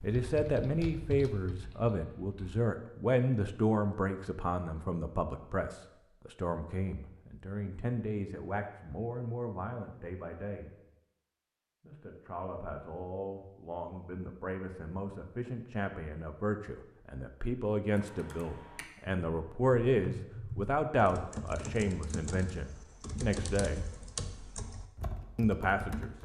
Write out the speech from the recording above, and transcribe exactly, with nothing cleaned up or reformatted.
It is said that many favors of it will desert when the storm breaks upon them from the public press. The storm came, and during ten days it waxed more and more violent day by day. Mister Trollope has all along been the bravest and most efficient champion of virtue and the people against the bill, and the report is, without doubt, a shameless invention. Next day, the passengers.